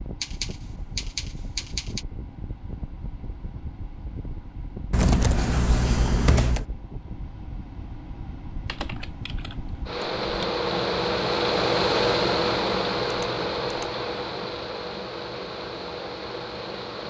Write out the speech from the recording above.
(no speech)